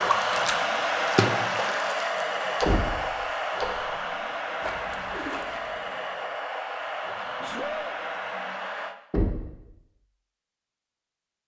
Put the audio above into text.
(no speech)